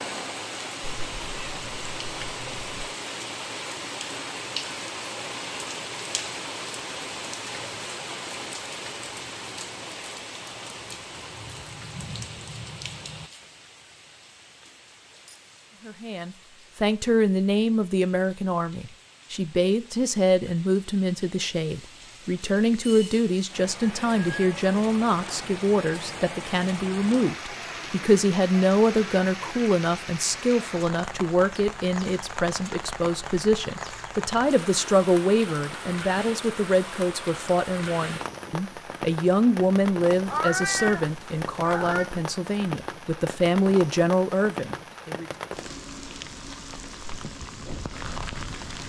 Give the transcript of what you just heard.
Her hand thanked her in the name of the American army. She bathed his head and moved him into the shade, returning to her duties just in time to hear General Knox give orders that the cannon be removed, because he had no other gunner cool enough and skillful enough to work it in its present exposed position. The tide of the struggle wavered, and battles with the Redcoats were fought and won. A young woman lived as a servant in Carlisle, Pennsylvania, with the family of General Irvin.